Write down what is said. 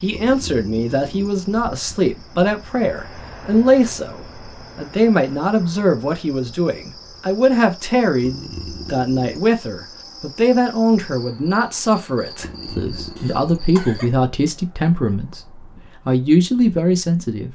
He answered me that he was not asleep, but at prayer, and lay so, that they might not observe what he was doing. I would have tarried that night with her, but they that owned her would not suffer it. Other people with artistic temperaments are usually very sensitive.